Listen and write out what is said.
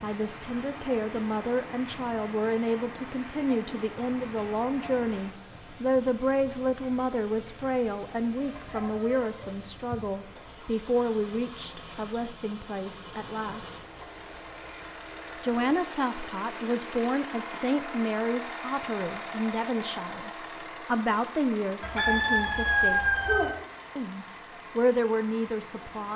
By this tender care, the mother and child were enabled to continue to the end of the long journey, though the brave little mother was frail and weak from the wearisome struggle, before we reached a resting place at last. Joanna Southcott was born at St. Mary's Ottery in Devonshire, about the year 1750, where there were neither supplies